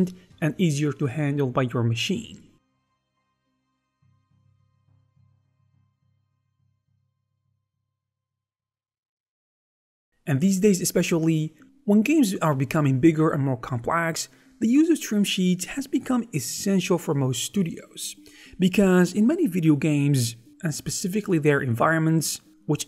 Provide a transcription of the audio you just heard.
and easier to handle by your machine. And these days especially, when games are becoming bigger and more complex, the use of trim sheets has become essential for most studios, because in many video games, and specifically their environments, which